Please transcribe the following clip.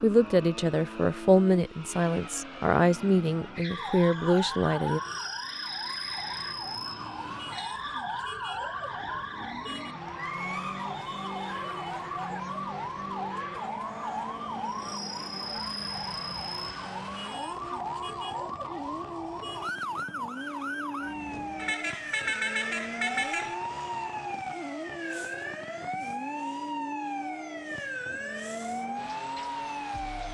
We looked at each other for a full minute in silence, our eyes meeting in the clear bluish light of the...